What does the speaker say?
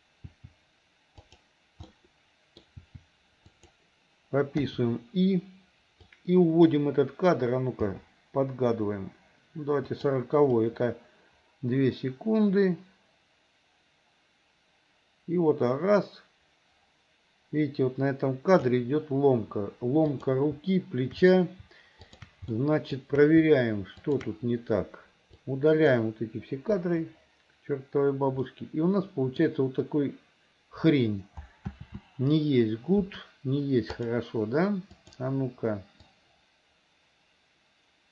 Прописываем и уводим этот кадр. А ну-ка, подгадываем. Ну, давайте 40-й, это 2 секунды. И вот раз. Видите, вот на этом кадре идет ломка. Ломка руки, плеча. Значит, проверяем, что тут не так. Удаляем вот эти все кадры чертовой бабушки. И у нас получается вот такой хрень. Не есть good, не есть хорошо, да? А ну-ка.